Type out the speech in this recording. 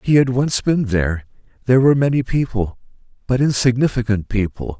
He had once been there. There were many people, but insignificant people.